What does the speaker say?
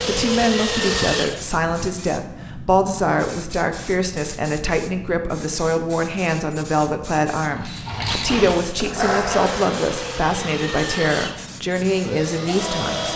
The two men looked at each other, silent as death. Baldassarre, with dark fierceness and a tightening grip of the soiled-worn hands on the velvet-clad arm. Tito, with cheeks and lips all bloodless, fascinated by terror. Journeying is in these times.